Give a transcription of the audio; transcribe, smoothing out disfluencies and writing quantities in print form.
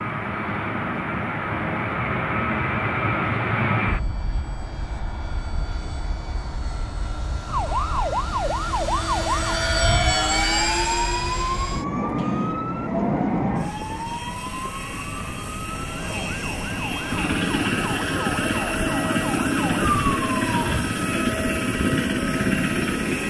(no speech)